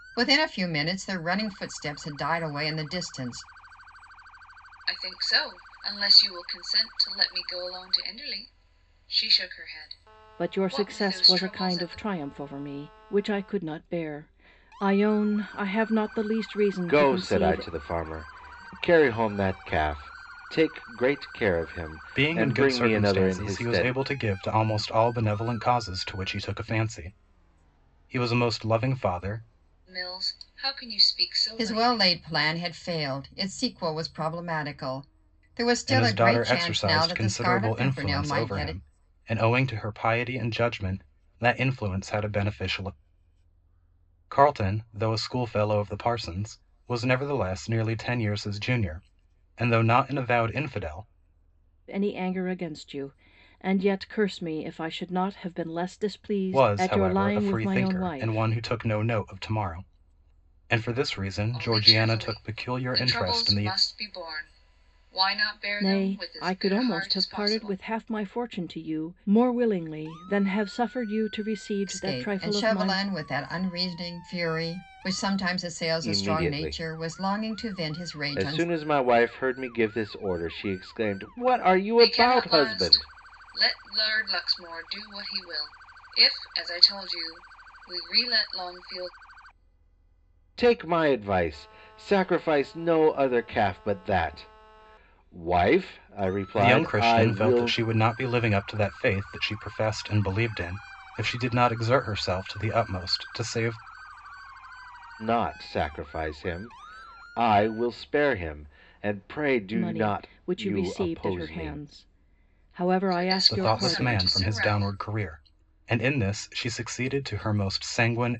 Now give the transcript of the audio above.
Within a few minutes, their running footsteps had died away in the distance. I think so, unless you will consent to let me go alone to Enderley. She shook her head. But your success was a kind of triumph over me, which I could not bear. I own I have not the least reason to conceive... Go, said I to the farmer. Carry home that calf. Take great care of him, being and in good circumstances, he was able to give to almost all benevolent causes to which he took a fancy. He was a most loving father. Mills, how can you speak so? His well-laid plan had failed. Its sequel was problematical. There was still a great chance now that the Scarlet Pimpernel might get it. And owing to her piety and judgment, that influence had a beneficial effect. Carleton, though a schoolfellow of the parson's, was nevertheless nearly 10 years his junior, and though not an avowed infidel, any anger against you, and yet curse me if I should not have been less displeased at your lying with my own wife, and one who took no note of tomorrow. And for this reason, Georgiana took peculiar interest in the... must be borne. Why not bear them with as I could almost have parted with half my fortune to you more willingly than have suffered you to receive that trifle of mine. And Chauvelin, with that unreasoning fury which sometimes assails a strong nature, was longing to vent his rage on... As soon as my wife heard me give this order, she exclaimed, "What are you about, husband?" Let Lord Luxmore do what he will. If, as I told you, we relet Longfield... Take my advice. Sacrifice no other calf but that. Wife, I replied, the young Christian felt that she would not be living up to that faith that she professed and believed in, if she did not exert herself to the utmost to save... Not sacrifice him. I will spare him, and pray do money, not which you received at her hands. However, I ask your pardon. The thoughtless man from his downward career, and in this she succeeded to her most sanguine